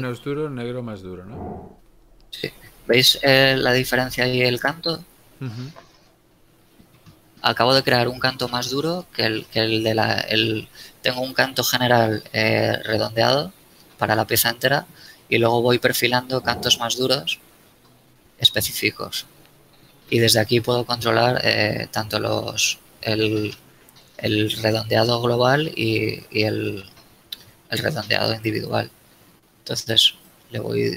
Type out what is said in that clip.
Menos duro, negro más duro, ¿no? Sí. ¿Veis la diferencia y el canto? Acabo de crear un canto más duro que el de la... Tengo un canto general redondeado para la pieza entera y luego voy perfilando cantos más duros específicos. Y desde aquí puedo controlar tanto el redondeado global y el redondeado individual. Entonces le voy